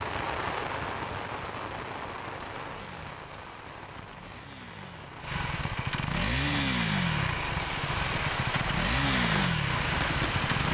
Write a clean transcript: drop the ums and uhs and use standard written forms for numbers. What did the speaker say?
(no speech)